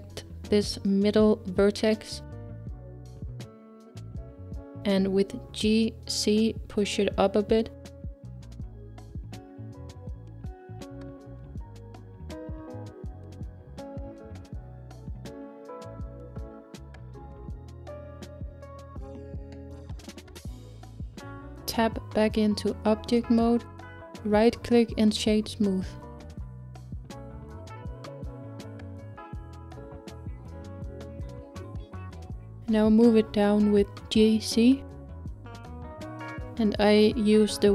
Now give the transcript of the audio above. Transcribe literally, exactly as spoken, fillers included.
this middle vertex, and with G C push it up a bit. Tap back into object mode, right click and shade smooth. Now move it down with G C, and I use the